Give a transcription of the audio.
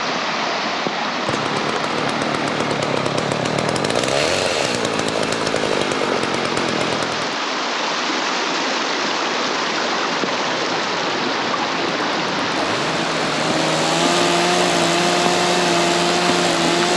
(no speech)